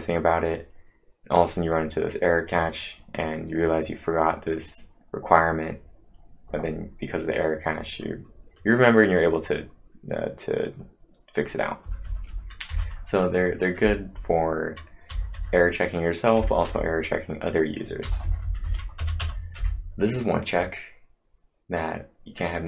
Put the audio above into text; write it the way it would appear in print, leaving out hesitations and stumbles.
thing about it. All of a sudden you run into this error cache and you realize you forgot this requirement, and then because of the error cache you remember and you're able to fix it out. So they're good for error checking yourself, but also error checking other users. This is one check that you can't have